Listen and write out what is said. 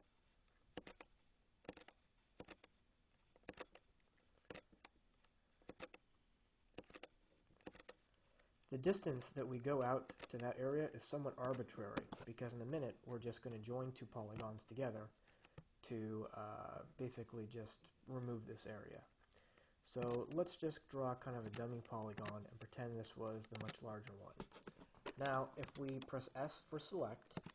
The distance that we go out to that area is somewhat arbitrary, because in a minute we're just going to join two polygons together to basically just remove this area. So let's just draw kind of a dummy polygon and pretend this was the much larger one. Now, if we press S for select,